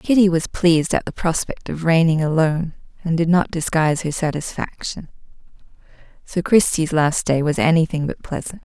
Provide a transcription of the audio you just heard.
Kitty was pleased at the prospect of reigning alone, and did not disguise her satisfaction. So Christie's last day was anything but pleasant.